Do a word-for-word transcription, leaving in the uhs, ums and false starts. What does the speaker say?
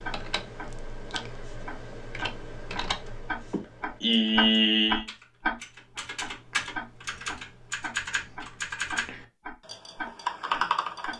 E...